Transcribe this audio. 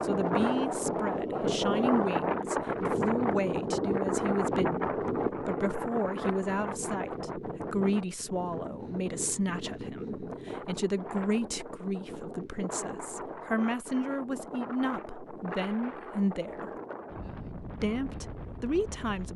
So the bee spread his shining wings and flew away to do as he was bidden. But before he was out of sight, a greedy swallow made a snatch at him, and to the great grief of the princess, her messenger was eaten up then and there. Damped 3 times